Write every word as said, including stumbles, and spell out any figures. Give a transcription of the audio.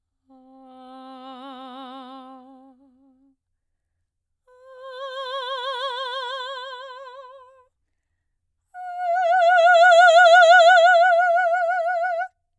(no speech)